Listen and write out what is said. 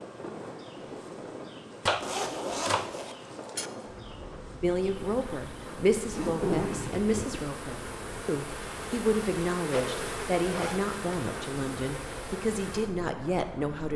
William Roper, Mrs. Lopez, and Mrs. Roper, who he would have acknowledged that he had not gone up to London because he did not yet know how to